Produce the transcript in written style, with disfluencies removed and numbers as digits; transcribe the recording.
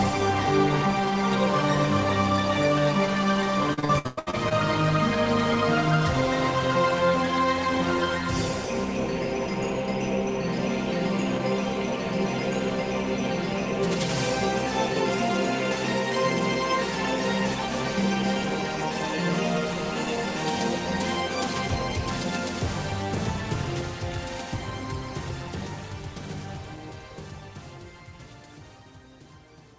(no speech)